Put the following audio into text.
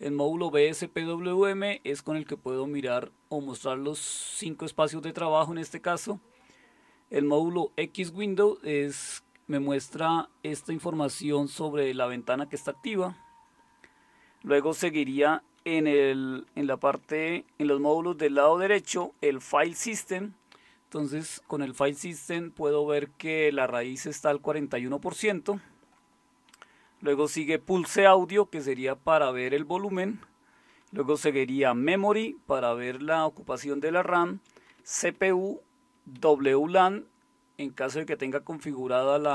El módulo BSPWM es con el que puedo mirar o mostrar los 5 espacios de trabajo en este caso. El módulo X-Window me muestra esta información sobre la ventana que está activa. Luego seguiría en los módulos del lado derecho el File System. Entonces con el File System puedo ver que la raíz está al 41%. Luego sigue Pulse Audio, que sería para ver el volumen. Luego seguiría Memory para ver la ocupación de la RAM. CPU, WLAN en caso de que tenga configurada